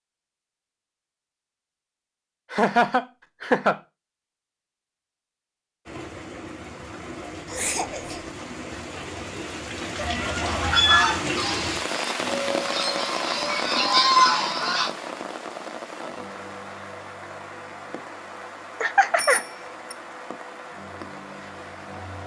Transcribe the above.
(no speech)